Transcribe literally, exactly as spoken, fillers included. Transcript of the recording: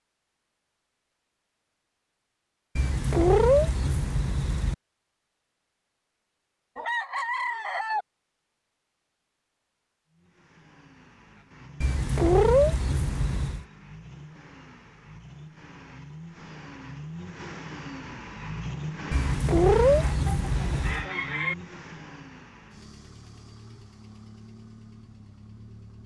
(no speech)